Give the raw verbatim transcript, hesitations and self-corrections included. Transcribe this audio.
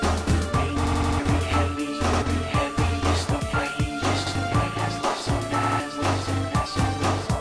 (no speech)